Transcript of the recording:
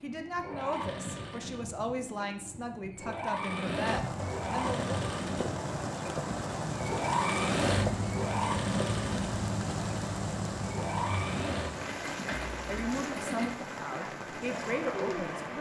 He did not know this, for she was always lying snugly tucked up in her bed. A removal of some of the crowd gave greater openness to